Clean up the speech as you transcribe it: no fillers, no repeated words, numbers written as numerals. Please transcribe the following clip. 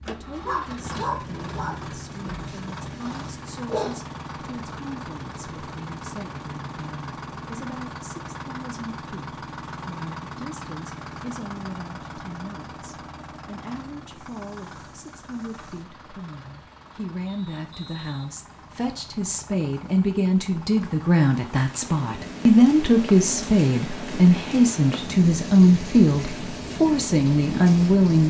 The total distance stream from its highest sources to its confluence with the Severn is about 6,000 feet, and the distance is only about 10 miles, an average fall of 600 feet per mile. He ran back to the house, fetched his spade, and began to dig the ground at that spot. He then took his spade and hastened to his own field, forcing the unwilling